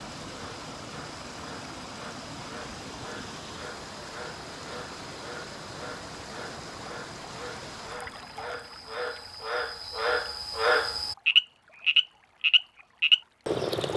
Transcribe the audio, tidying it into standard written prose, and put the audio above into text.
(no speech)